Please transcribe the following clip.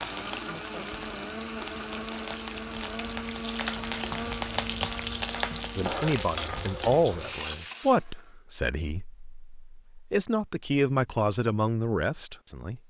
Than anybody in all that way. "What?" said he. "Is not the key of my closet among the rest?"